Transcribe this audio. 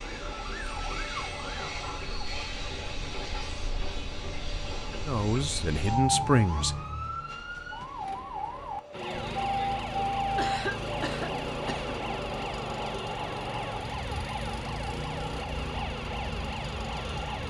Snows and hidden springs.